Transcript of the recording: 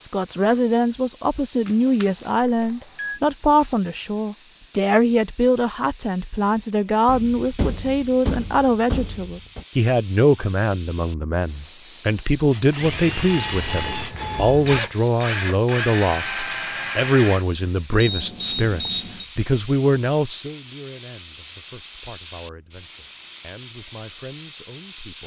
Scott's residence was opposite New Year's Island, not far from the shore. There he had built a hut and planted a garden with potatoes and other vegetables. He had no command among the men, and people did what they pleased with him. All was drawing low and aloft. Everyone was in the bravest spirits, because we were now so near an end of the first part of our adventure, and with my friend's own people